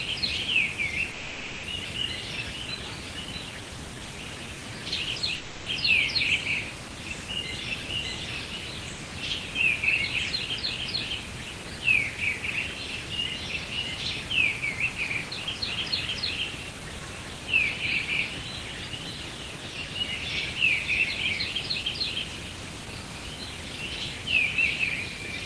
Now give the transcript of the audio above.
(no speech)